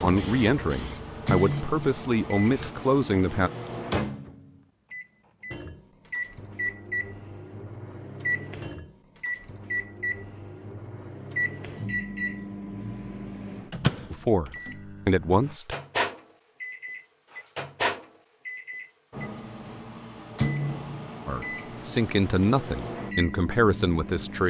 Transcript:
On re-entering, I would purposely omit closing the path. Fourth, and at once sink into nothing in comparison with this tree.